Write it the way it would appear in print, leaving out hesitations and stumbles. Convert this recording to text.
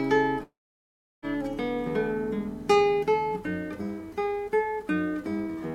(no speech)